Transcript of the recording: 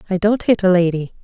I don't hit a lady.